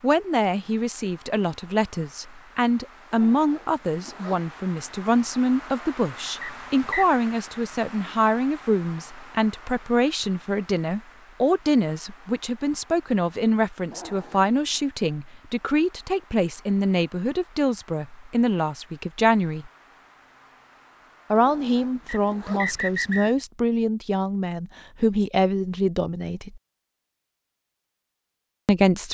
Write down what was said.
When there he received a lot of letters, and among others one from Mr. Runciman of the Bush, inquiring as to a certain hiring of rooms and preparation for a dinner or dinners which had been spoken of in reference to a final shooting decreed to take place in the neighbourhood of Dillsborough in the last week of January. Around him thronged Moscow's most brilliant young men, whom he evidently dominated. Against